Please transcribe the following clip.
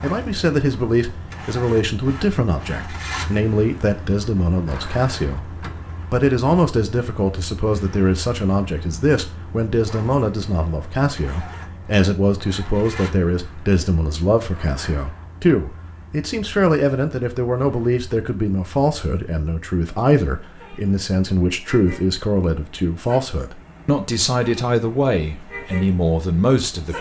It might be said that his belief is in relation to a different object, namely that Desdemona loves Cassio. But it is almost as difficult to suppose that there is such an object as this when Desdemona does not love Cassio, as it was to suppose that there is Desdemona's love for Cassio. 2. It seems fairly evident that if there were no beliefs, there could be no falsehood, and no truth either, in the sense in which truth is correlative to falsehood. Not decided either way, any more than most of the